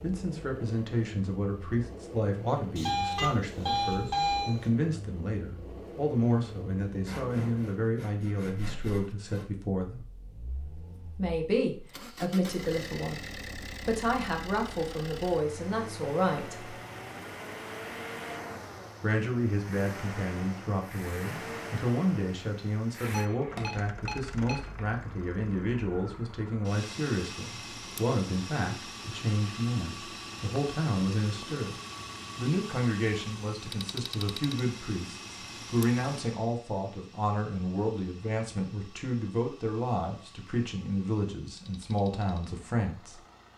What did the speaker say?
Vincent's representations of what a priest's life ought to be astonished them at first, and convinced them later, all the more so in that they saw in him the very ideal that he strove to set before them. Maybe, admitted the little one, but I have raffle from the boys, and that's all right. Gradually his bad companions dropped away, until one day Chatillon suddenly awoke to the fact that this most rackety of individuals was taking life seriously, was, in fact, a changed man. The whole town was in a stir. The new congregation was to consist of a few good priests, who, renouncing all thought of honor and worldly advancement, were to devote their lives to preaching in the villages and small towns of France.